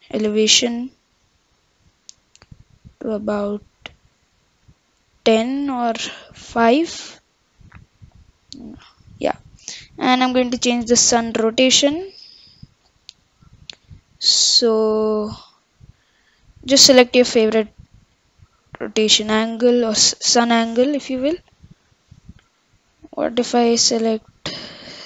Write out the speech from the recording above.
elevation to about 10 or 5. Yeah, and I'm going to change the sun rotation. So just select your favorite rotation angle or sun angle, if you will. What if I select